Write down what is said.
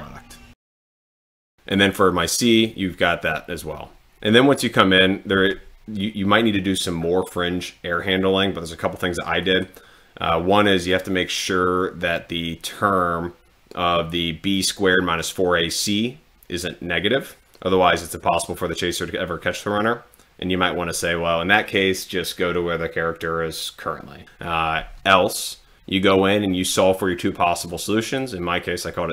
product. And then for my C, you've got that as well. And then once you come in there, you might need to do some more fringe air handling, but there's a couple things that I did. One is you have to make sure that the term of the B squared minus 4AC isn't negative. Otherwise, it's impossible for the chaser to ever catch the runner. And you might want to say, well, in that case, just go to where the character is currently. Else, you go in and you solve for your two possible solutions. In my case, I called it